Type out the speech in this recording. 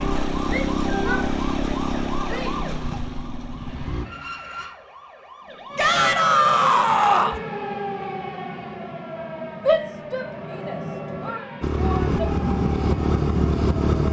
Mr. Penis,